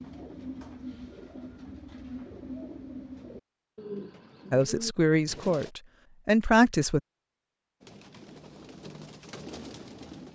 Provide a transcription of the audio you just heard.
House at Squerryes Court, and practice with